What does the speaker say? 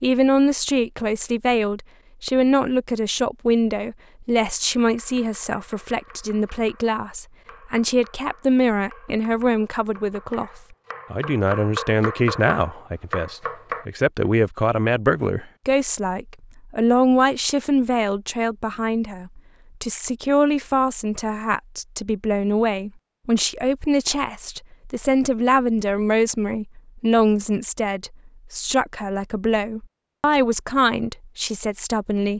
Even on the street closely veiled, she would not look at a shop window, lest she might see herself reflected in the plate glass, and she had kept the mirror in her room covered with a cloth. I do not understand the case now, I confessed, except that we have caught a mad burglar. Ghost-like, a long white chiffon veil trailed behind her, too securely fastened to her hat to be blown away. When she opened the chest, the scent of lavender and rosemary, long since dead, struck her like a blow. I was kind, she said stubbornly.